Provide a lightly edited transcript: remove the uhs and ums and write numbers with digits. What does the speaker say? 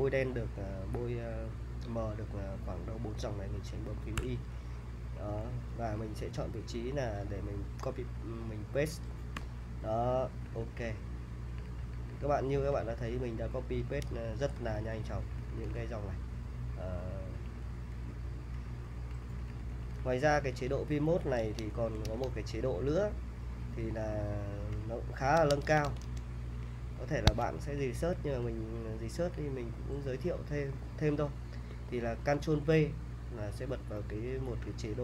Bôi đen được bôi mờ được khoảng đâu 4 dòng này, mình sẽ bấm phím Y đó, và mình sẽ chọn vị trí là để mình copy, mình paste đó. Ok, các bạn như các bạn đã thấy mình đã copy paste rất là nhanh chóng những cái dòng này. Ngoài ra cái chế độ view mode này thì còn có một cái chế độ nữa thì là nó cũng khá là nâng cao. Có thể là bạn sẽ research, nhưng mà mình research thì mình cũng giới thiệu thêm thôi. Thì là Ctrl V là sẽ bật vào một cái chế độ